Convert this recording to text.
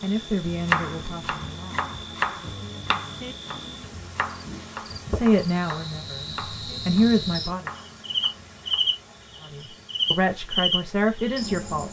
And if there be any that will profit me not. Say it now or never. And here is my body. Body. Wretch, cried Morcerf, it is your fault.